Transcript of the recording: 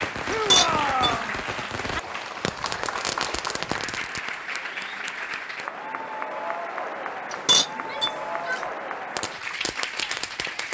(no speech)